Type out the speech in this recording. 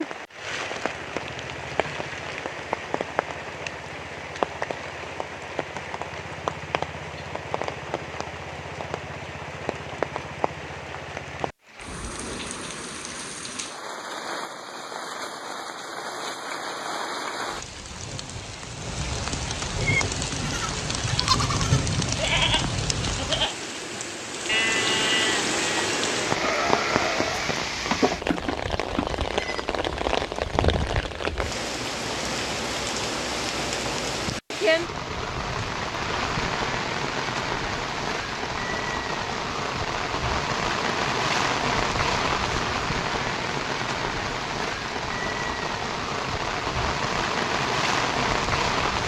(no speech)